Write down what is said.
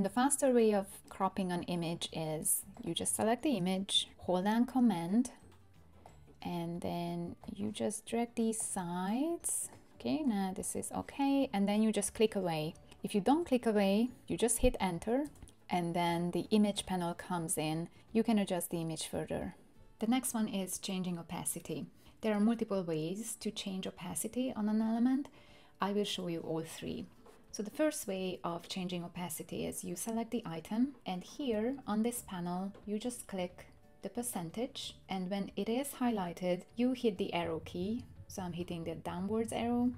The faster way of cropping an image is you just select the image, hold down Command, and then you just drag these sides. Okay, now this is okay, and then you just click away. If you don't click away, you just hit Enter, and then the image panel comes in. You can adjust the image further. The next one is changing opacity. There are multiple ways to change opacity on an element. I will show you all three. So the first way of changing opacity is you select the item, and here on this panel you just click the percentage, and when it is highlighted you hit the arrow key. So I'm hitting the downwards arrow,